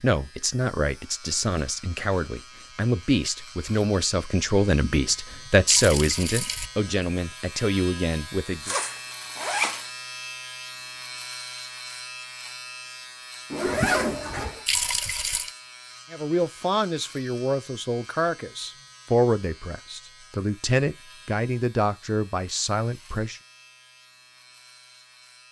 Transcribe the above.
No, it's not right. It's dishonest and cowardly. I'm a beast, with no more self-control than a beast. That's so, isn't it? Oh, gentlemen, I tell you again, with a... I have a real fondness for your worthless old carcass. Forward they pressed, the lieutenant guiding the doctor by silent pressure.